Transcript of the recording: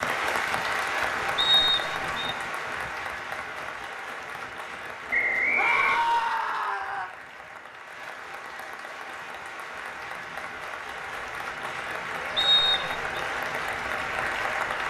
(no speech)